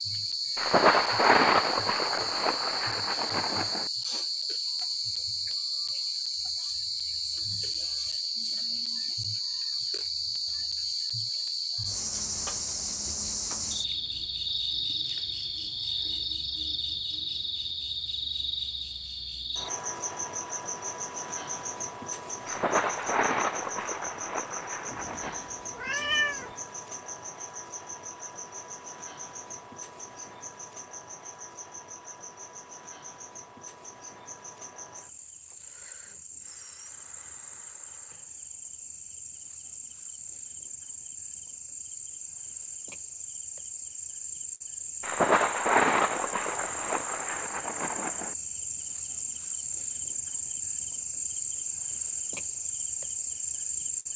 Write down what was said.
(no speech)